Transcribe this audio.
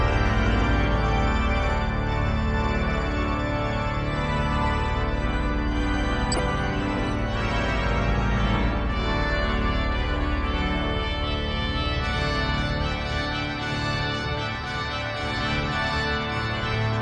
(no speech)